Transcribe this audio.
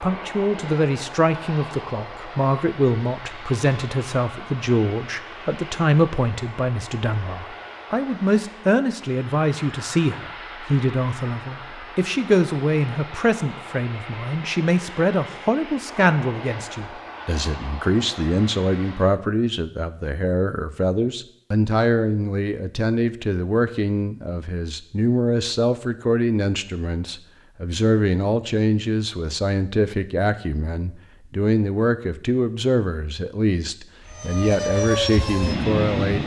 Punctual to the very striking of the clock, Margaret Wilmot presented herself at the George at the time appointed by Mr. Dunbar. "I would most earnestly advise you to see her," pleaded Arthur Lovell. "If she goes away in her present frame of mind, she may spread a horrible scandal against you." "Does it increase the insulating properties of the hair or feathers?" Untiringly attentive to the working of his numerous self-recording instruments, observing all changes with scientific acumen, doing the work of 2 observers at least, and yet ever seeking to correlate